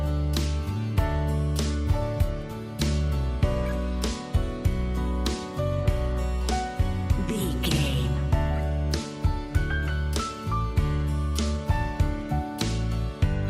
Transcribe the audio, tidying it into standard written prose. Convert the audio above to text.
(no speech)